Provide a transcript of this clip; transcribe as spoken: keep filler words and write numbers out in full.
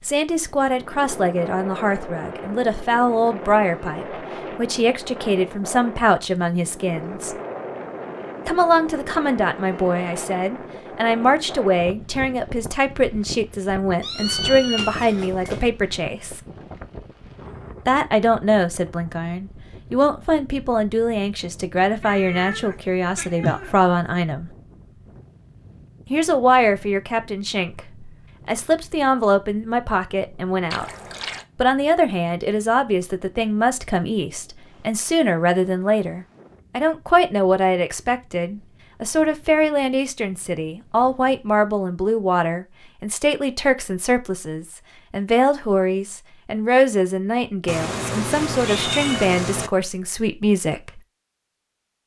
Sandy squatted cross-legged on the hearthrug and lit a foul old briar pipe, which he extricated from some pouch among his skins. "Come along to the Commandant, my boy," I said, and I marched away, tearing up his typewritten sheets as I went and strewing them behind me like a paper chase. "That I don't know," said Blenkiron. "You won't find people unduly anxious to gratify your natural curiosity about Frau von Einem. Here's a wire for your Captain Schenk." I slipped the envelope into my pocket and went out. But on the other hand, it is obvious that the thing must come east, and sooner rather than later. I don't quite know what I had expected. A sort of fairyland eastern city, all white marble and blue water, and stately Turks in surplices, and veiled houris, and roses and nightingales, and some sort of string band discoursing sweet music.